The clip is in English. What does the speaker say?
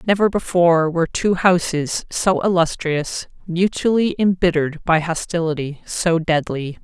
Never before were two houses so illustrious, mutually embittered by hostility so deadly.